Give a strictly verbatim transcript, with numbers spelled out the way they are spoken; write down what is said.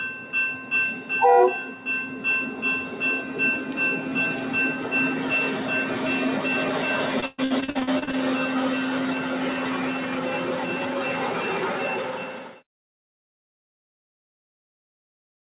(no speech)